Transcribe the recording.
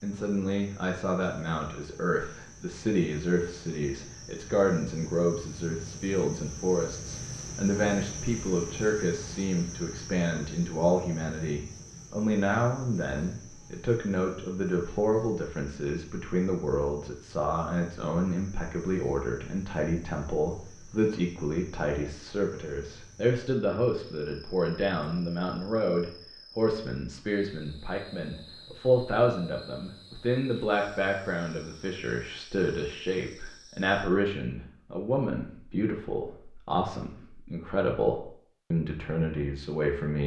And suddenly I saw that mount as earth. The city is earth's cities, its gardens and groves as earth's fields and forests, and the vanished people of Cherkis seemed to expand into all humanity. Only now and then it took note of the deplorable differences between the worlds it saw in its own impeccably ordered and tidy temple with its equally tidy servitors. There stood the host that had poured down the mountain road, horsemen, spearsmen, pikemen, a full 1,000 of them. Within the black background of the fissure stood a shape, an apparition, a woman, beautiful, awesome, incredible, and eternities away from me.